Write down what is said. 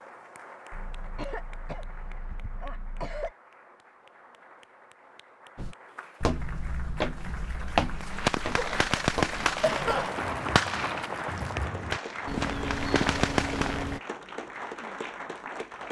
(no speech)